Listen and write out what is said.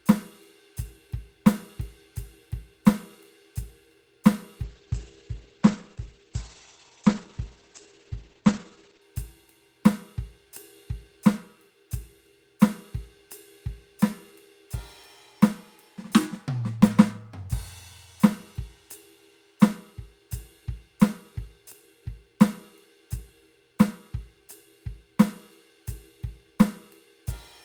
(no speech)